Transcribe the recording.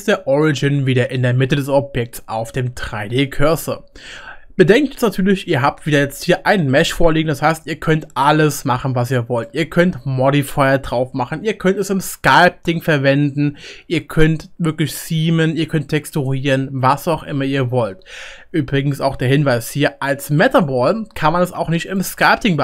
der Origin wieder in der Mitte des Objekts auf dem 3D-Cursor. Bedenkt jetzt natürlich, ihr habt wieder jetzt hier einen Mesh vorliegen, das heißt, ihr könnt alles machen, was ihr wollt. Ihr könnt Modifier drauf machen, ihr könnt es im Sculpting verwenden, ihr könnt wirklich seamen, ihr könnt texturieren, was auch immer ihr wollt. Übrigens auch der Hinweis hier, als Metaball kann man es auch nicht im Sculpting bearbeiten.